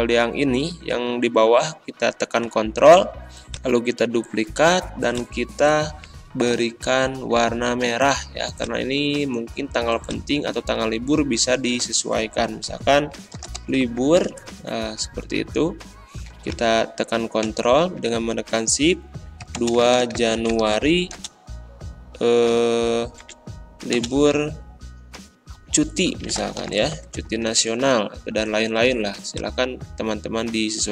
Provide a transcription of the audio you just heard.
yang ini yang di bawah kita tekan kontrol, lalu kita duplikat dan kita berikan warna merah ya, karena ini mungkin tanggal penting atau tanggal libur bisa disesuaikan, misalkan libur. Nah, seperti itu. Kita tekan kontrol dengan menekan shift, 2 Januari libur cuti misalkan ya, cuti nasional dan lain-lain lah. Silakan teman-teman disesuaikan.